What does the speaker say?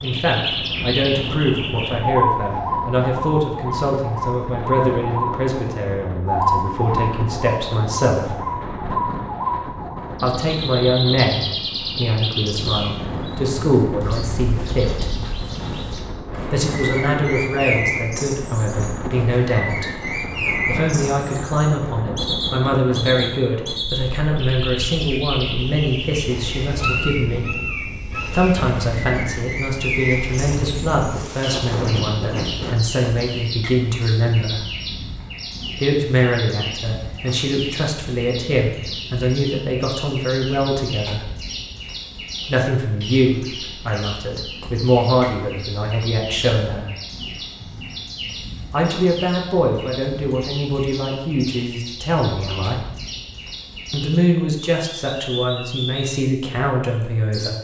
In fact, I don't approve of what I hear of her, and I have thought of consulting some of my brethren in the presbytery on the matter before taking steps myself. I'll take my young men, he added with a smile, to school when I see fit. That it was a ladder of rays there could, however, be no doubt. If only I could climb upon it. My mother was very good, but I cannot remember a single one of the many hisses she must have given me. Sometimes I fancy it must have been a tremendous flood that first made me wonder, and so made me begin to remember. He looked merrily at her, and she looked trustfully at him, and I knew that they got on very well together. "Nothing from you," I muttered, with more hardihood than I had yet shown her. "I'm to be a bad boy if I don't do what anybody like you chooses to tell me, am I? And the moon was just such a one as you may see the cow jumping over,